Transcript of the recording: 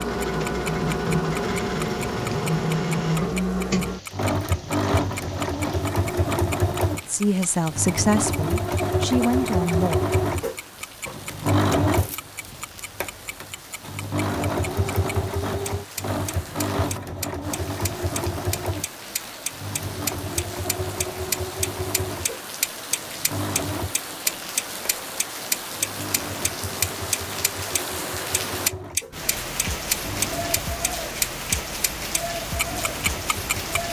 See herself successful, she went on more.